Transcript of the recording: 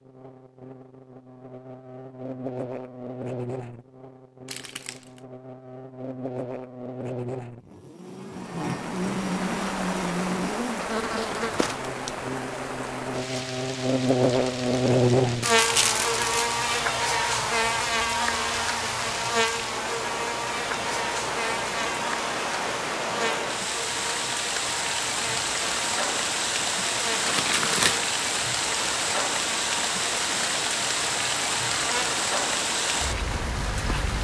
(no speech)